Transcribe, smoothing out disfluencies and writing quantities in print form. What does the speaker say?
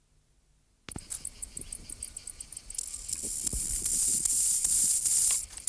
(no speech)